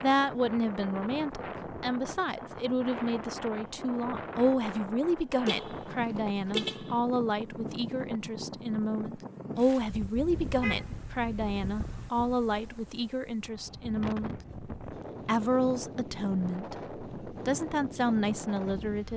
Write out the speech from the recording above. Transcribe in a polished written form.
That wouldn't have been romantic. And besides, it would have made the story too long. "Oh, have you really begun it?" cried Diana, all alight with eager interest in a moment. "Oh, have you really begun it?" cried Diana, all alight with eager interest in a moment. Averil's Atonement. Doesn't that sound nice and alliterative?